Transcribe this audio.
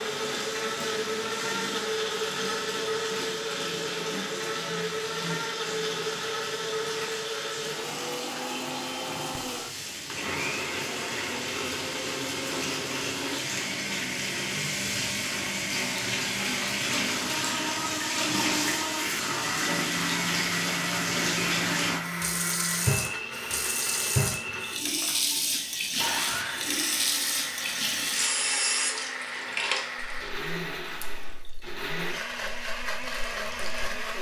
(no speech)